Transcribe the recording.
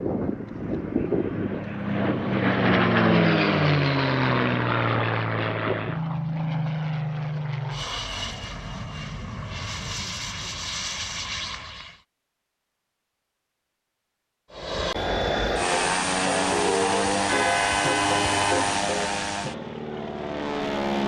(no speech)